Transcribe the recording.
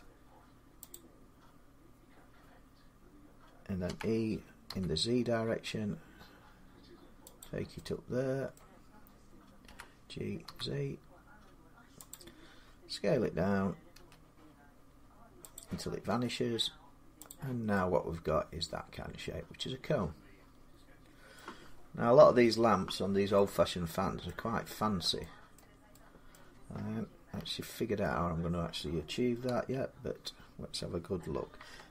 and then E in the Z direction, take it up there, G, Z, scale it down until it vanishes, and now what we've got is that kind of shape, which is a cone. Now a lot of these lamps on these old-fashioned fans are quite fancy. I haven't actually figured out how I'm going to actually achieve that yet, but let's have a good look.